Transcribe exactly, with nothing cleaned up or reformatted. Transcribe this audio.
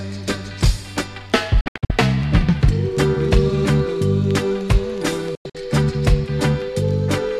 (no speech)